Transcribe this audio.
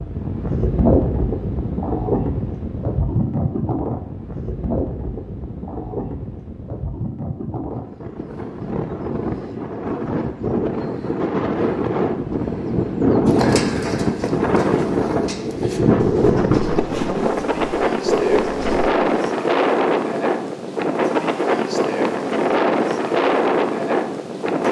(no speech)